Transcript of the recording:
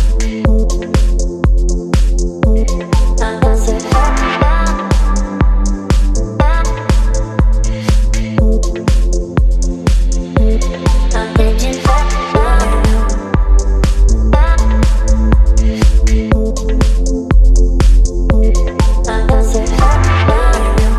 (no speech)